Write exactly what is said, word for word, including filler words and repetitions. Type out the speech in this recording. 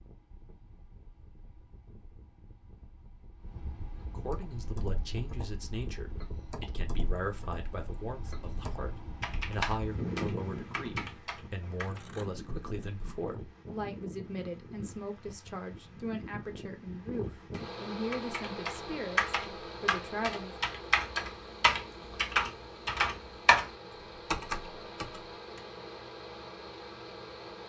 According as the blood changes its nature, it can be rarefied by the warmth of the heart in a higher or lower degree, and more or less quickly than before. Light was admitted and smoke discharged through an aperture in the roof, and here the scent of spirits for the travelers.